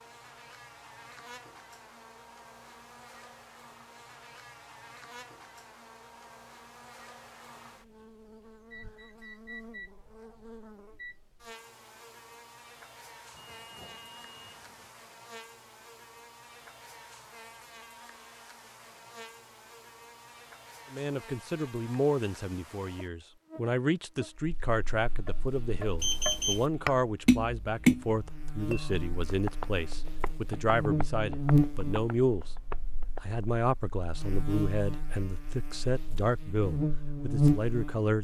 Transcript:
A man of considerably more than 74 years. When I reached the streetcar track at the foot of the hill, the one car which plies back and forth through the city was in its place, with the driver beside it, but no mules. I had my opera glass on the blue head and the thick-set dark bill, with its lighter colored